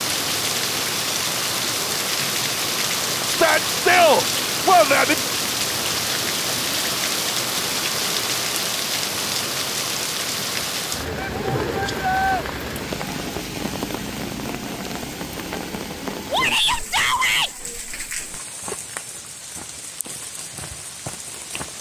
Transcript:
Stand still! Well now,